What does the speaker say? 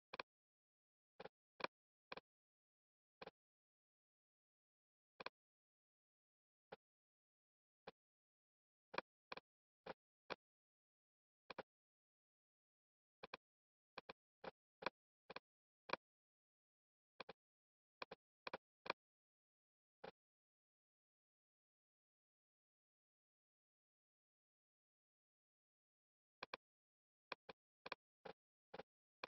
(no speech)